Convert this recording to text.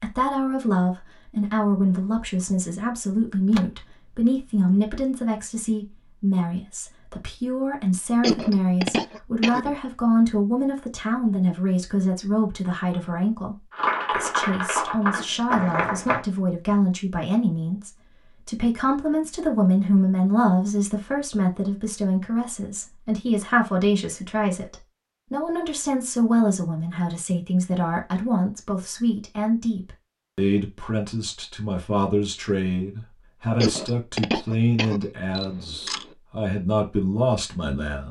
At that hour of love, an hour when voluptuousness is absolutely mute, beneath the omnipotence of ecstasy, Marius, the pure and seraphic Marius, would rather have gone to a woman of the town than have raised Cosette's robe to the height of her ankle. This chaste, almost shy love was not devoid of gallantry by any means. To pay compliments to the woman whom a man loves is the first method of bestowing caresses, and he is half audacious who tries it. No one understands so well as a woman how to say things that are, at once, both sweet and deep. Made apprenticed to my father's trade, had I stuck to plain and ads, I had not been lost, my lad.